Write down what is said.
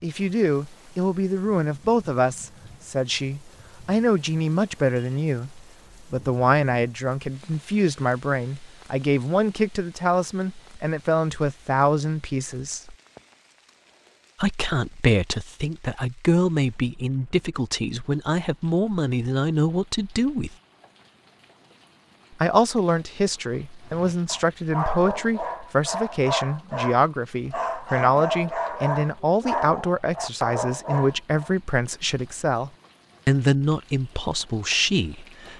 "If you do, it will be the ruin of both of us," said she. "I know Jeannie much better than you." But the wine I had drunk had confused my brain. I gave one kick to the talisman, and it fell into 1,000 pieces. "I can't bear to think that a girl may be in difficulties when I have more money than I know what to do with." I also learnt history, and was instructed in poetry, versification, geography, chronology, and in all the outdoor exercises in which every prince should excel. And the not impossible she